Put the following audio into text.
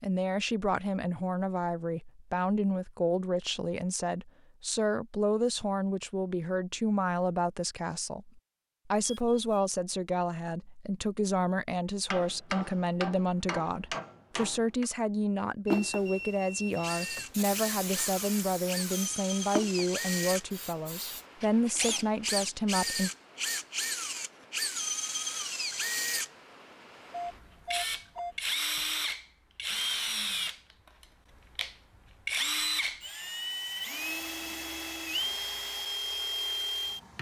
And there she brought him an horn of ivory, bound in with gold richly, and said, Sir, blow this horn, which will be heard 2 miles about this castle. I suppose well, said Sir Galahad, and took his armour and his horse, and commended them unto God. For certes, had ye not been so wicked as ye are, never had the 7 brethren been slain by you and your 2 fellows. Then the sick knight dressed him up and